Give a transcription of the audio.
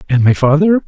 And my father?